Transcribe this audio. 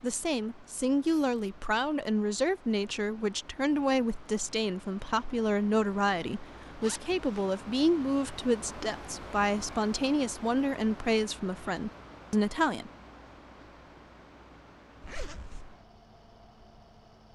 The same singularly proud and reserved nature which turned away with disdain from popular notoriety was capable of being moved to its depths by spontaneous wonder and praise from a friend, an Italian.